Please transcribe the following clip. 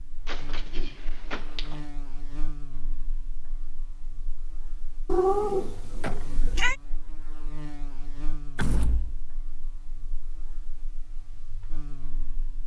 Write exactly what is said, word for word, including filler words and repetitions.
(no speech)